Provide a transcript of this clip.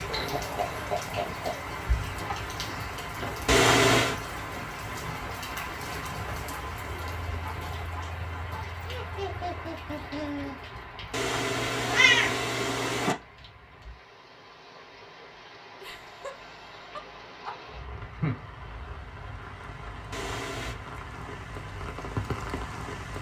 (no speech)